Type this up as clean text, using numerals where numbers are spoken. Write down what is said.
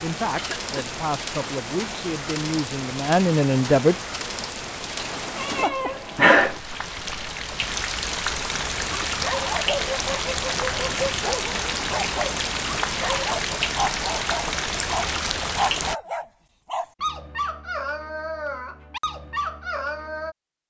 In fact, the past couple of weeks he had been using the man in an endeavor